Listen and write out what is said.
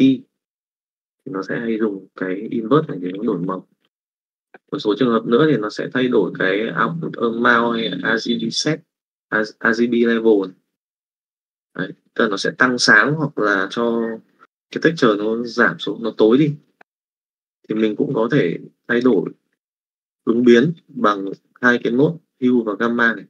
thì nó sẽ hay dùng cái invert này để nó đổi màu. Một số trường hợp nữa thì nó sẽ thay đổi cái output amount hay RGB level. Đấy, tức là nó sẽ tăng sáng hoặc là cho cái texture nó giảm xuống, nó tối đi. Thì mình cũng có thể thay đổi ứng biến bằng hai cái nốt hue và gamma này.